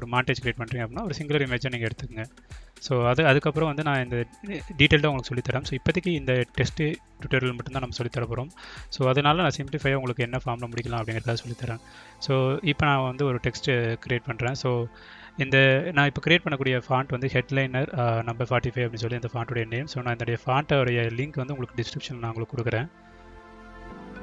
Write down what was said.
ஒரு montage create பண்ணுறீங்க அப்படின்னா ஒரு சிங்குலர் இமேஜை நீங்கள் எடுத்துக்கங்க. ஸோ அதுக்கப்புறம் வந்து நான் இந்த டீட்டெயில்டாக உங்களுக்கு சொல்லித்தரேன். ஸோ இப்போதைக்கு இந்த டெஸ்ட்டு டியூட்டோரியல் மட்டும்தான் நம்ம சொல்லித்தர போகிறோம். ஸோ அதனால் நான் சிம்பிளிஃபையாக உங்களுக்கு என்ன ஃபார்மில் முடிக்கலாம் அப்படிங்கிறத சொல்லித்தரேன். ஸோ இப்போ நான் வந்து ஒரு டெக்ஸ்ட்டு க்ரியேட் பண்ணுறேன். ஸோ நான் இப்போ க்ரியேட் பண்ணக்கூடிய ஃபாண்ட் வந்து ஹெட்லைனர் நம்பர் 45 அப்படின்னு சொல்லி இந்த ஃபாண்ட்டுடைய நேம். ஸோ நான் இதனுடைய ஃபாண்ட்டோடைய லிங்க் வந்து உங்களுக்கு டிஸ்கிரிப்ஷனில் நான் உங்களுக்கு கொடுக்குறேன்.